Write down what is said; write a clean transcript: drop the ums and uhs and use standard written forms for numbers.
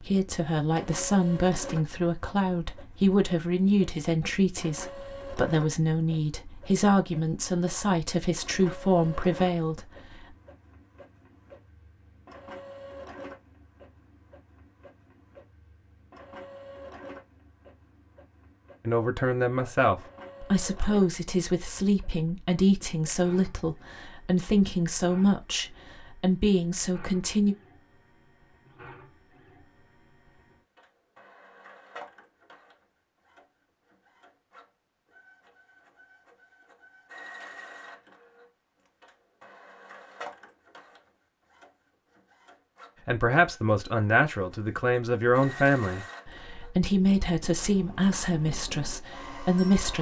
appeared to her like the sun bursting through a cloud, he would have renewed his entreaties, but there was no need. His arguments and the sight of his true form prevailed. And overturn them myself. I suppose it is with sleeping and eating so little, and thinking so much, and being so continual. And perhaps the most unnatural to the claims of your own family. And he made her to seem as her mistress, and the mistress